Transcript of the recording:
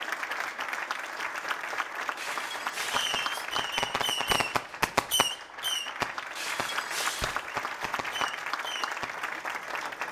(no speech)